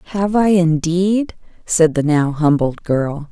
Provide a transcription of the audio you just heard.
"Have I indeed?" said the now humbled girl.